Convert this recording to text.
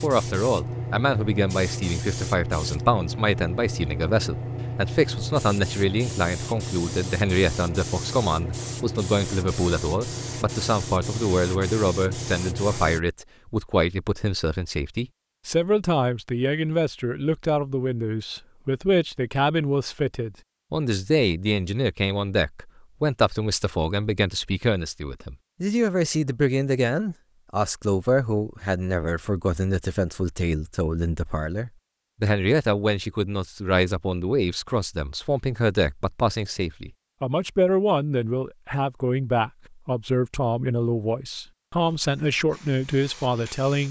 For after all, a man who began by stealing £55,000 might end by stealing a vessel, and Fix was not unnaturally inclined to conclude that the Henrietta under Fox command was not going to Liverpool at all, but to some part of the world where the robber, turned into a pirate, would quietly put himself in safety. Several times the young investor looked out of the windows, with which the cabin was fitted. On this day, the engineer came on deck, went up to Mr. Fogg and began to speak earnestly with him. "Did you ever see the Brigand again?" asked Clover, who had never forgotten the eventful tale told in the parlour. The Henrietta, when she could not rise upon the waves, crossed them, swamping her deck, but passing safely. "A much better one than we'll have going back," observed Tom in a low voice. Tom sent a short note to his father telling